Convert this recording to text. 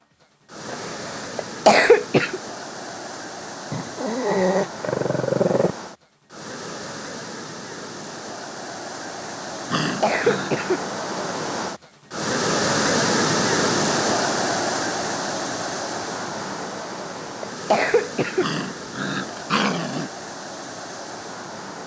(no speech)